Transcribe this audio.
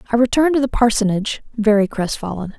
I returned to the parsonage, very crestfallen.